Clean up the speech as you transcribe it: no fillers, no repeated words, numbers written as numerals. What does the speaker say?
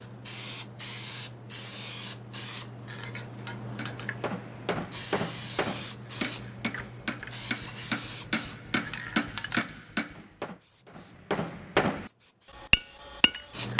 (no speech)